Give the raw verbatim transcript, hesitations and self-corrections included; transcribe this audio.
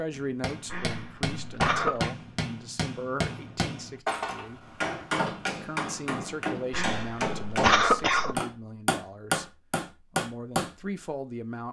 Treasury notes were increased until in December eighteen sixty-three, currency in circulation amounted to more than six hundred million dollars, or more than threefold the amount